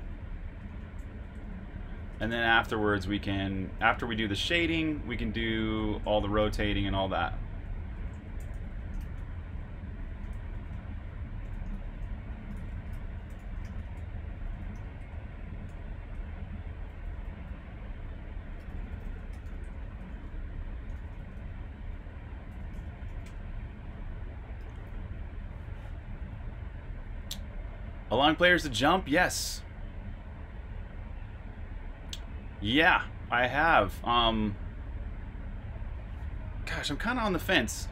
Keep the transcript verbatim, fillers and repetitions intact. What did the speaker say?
And then afterwards we can, after we do the shading, we can do all the rotating and all that. Allowing players to jump? Yes. Yeah, I have. Um, gosh, I'm kind of on the fence.